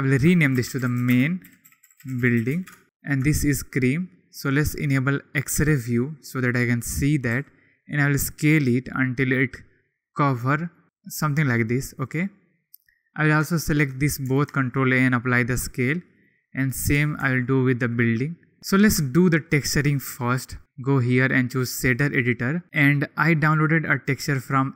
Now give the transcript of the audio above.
I will rename this to the main building, and this is cream. So let's enable X-ray view so that I can see that, and I will scale it until it cover something like this. Okay, I will also select this both, Control A, and apply the scale, and same I will do with the building. So let's do the texturing first. Go here and choose shader editor, and I downloaded a texture from